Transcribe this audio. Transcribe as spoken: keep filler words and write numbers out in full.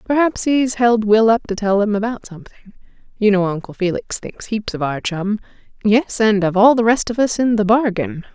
Perhaps he's held Will up to tell him about something. You know Uncle Felix thinks heaps of our chum. Yes, and of all the rest of us in the bargain,